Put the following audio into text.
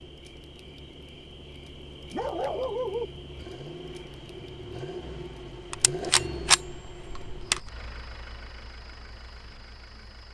(no speech)